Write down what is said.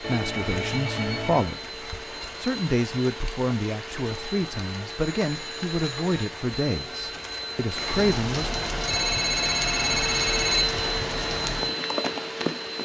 Masturbation soon followed. Certain days he would perform the act 2 or 3 times, but again he would avoid it for days. His craving was